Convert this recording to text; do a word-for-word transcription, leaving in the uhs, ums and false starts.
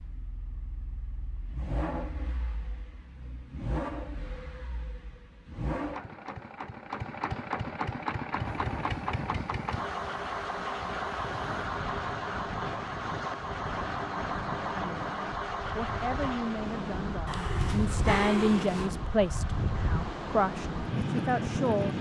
Whatever you may have done wrong, you stand in Jenny's place now, crushed. She felt sure